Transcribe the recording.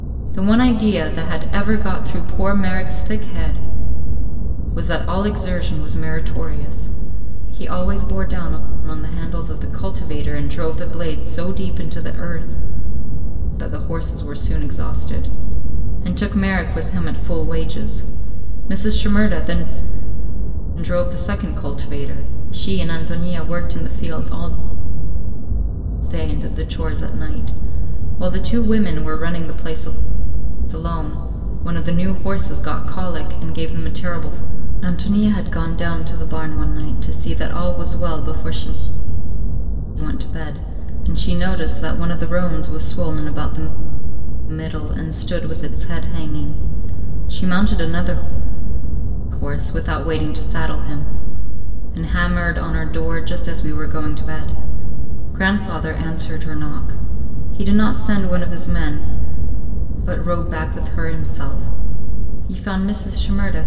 The one idea that had ever got through poor Merrick's thick head was that all exertion was meritorious. He always bore down on the handles of the cultivator and drove the blades so deep into the earth that the horses were soon exhausted, and took Merrick with him at full wages. Mrs. Shimerda then drove the second cultivator. She and Antonia worked in the fields all day and did the chores at night. While the two women were running the place alone, one of the new horses got colic and gave them a terrible fall. Antonia had gone down to the barn one night to see that all was well before she went to bed, and she noticed that one of the roans was swollen about the middle and stood with its head hanging. She mounted another horse without waiting to saddle him, and hammered on our door just as we were going to bed. Grandfather answered her knock. He did not send one of his men, but rode back with her himself. He found Mrs. Shimerda